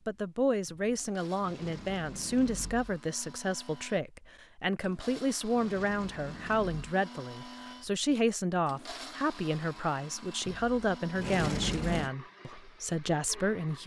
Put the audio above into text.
But the boys racing along in advance soon discovered this successful trick and completely swarmed around her, howling dreadfully. So she hastened off, happy in her prize, which she huddled up in her gown as she ran," said Jasper in